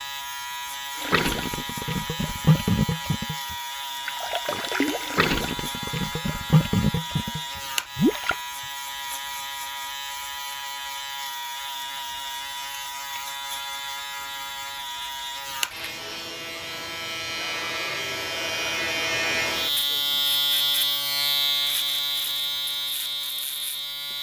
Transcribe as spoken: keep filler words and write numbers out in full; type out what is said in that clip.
(no speech)